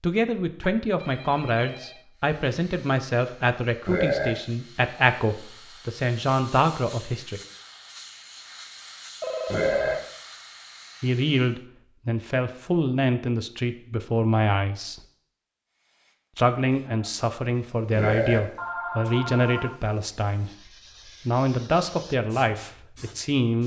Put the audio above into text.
Together with 20 of my comrades, I presented myself at the recruiting station at Acco, the Saint Jean d'Acre of history. He reeled, then fell full length in the street before my eyes, struggling and suffering for their ideal, a regenerated Palestine. Now in the dusk of their life, it seems